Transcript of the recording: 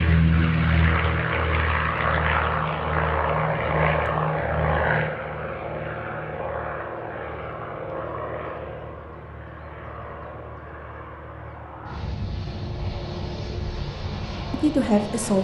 To have a soul